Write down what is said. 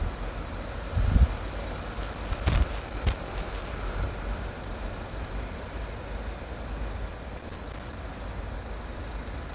(no speech)